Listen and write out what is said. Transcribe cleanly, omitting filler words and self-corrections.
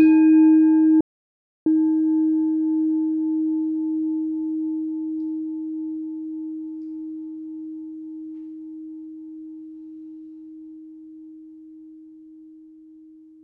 (no speech)